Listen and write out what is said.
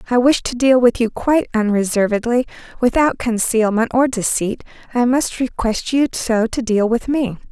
I wish to deal with you quite unreservedly, without concealment or deceit. I must request you so to deal with me.